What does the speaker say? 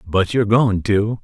but you're going to.